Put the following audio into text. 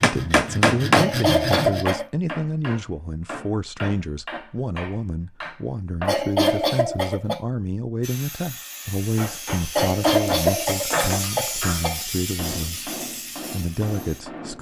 Didn't seem to indicate that there was anything unusual in 4 strangers, one a woman, wandering through the defenses of an army awaiting attack. Always methodical, muffled, and cleaning through the windows, and the delegates